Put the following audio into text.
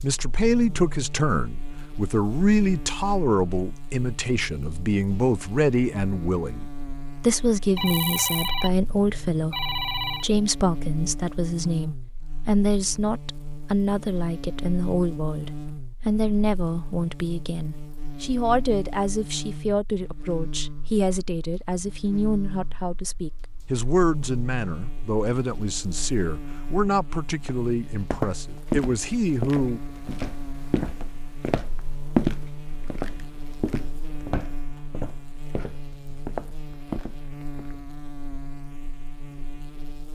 Mr. Paley took his turn with a really tolerable imitation of being both ready and willing. "This was give me," he said, "by an old fellow. James Parkins, that was his name. And there's not another like it in the whole world. And there never won't be again." She halted as if she feared to approach. He hesitated as if he knew not how to speak. His words and manner, though evidently sincere, were not particularly impressive. It was he who...